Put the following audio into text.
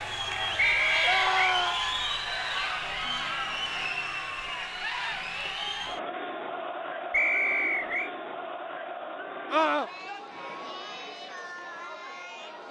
(no speech)